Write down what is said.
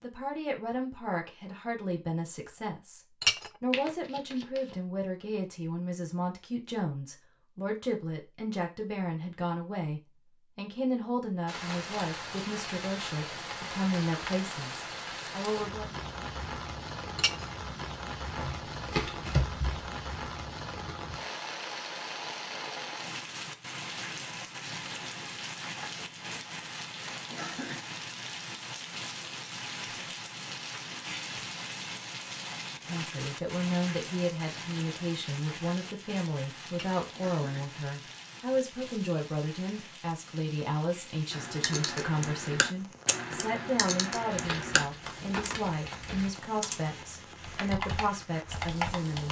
The party at Rudham Park had hardly been a success, nor was it much improved in wit or gaiety when Mrs. Montacute Jones, Lord Giblet, and Jack De Baron had gone away, and Canon Holdenough and his wife, with Mr. Groschut, had come in their places. If it were known that he had had communication with one of the family without quarrelling with her. "How is Popenjoy, Brotherton?" asked Lady Alice, anxious to change the conversation. He sat down and thought of himself and his life and his prospects, and of the prospects of his enemy.